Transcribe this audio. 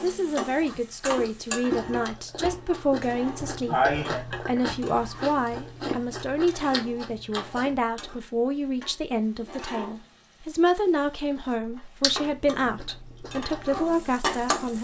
This is a very good story to read at night just before going to sleep. And if you ask why, I must only tell you that you will find out before you reach the end of the tale. His mother now came home, for she had been out, and took little Augusta on